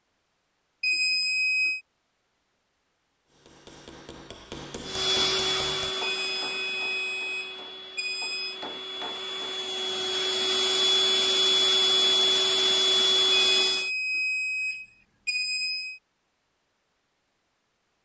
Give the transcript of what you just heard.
(no speech)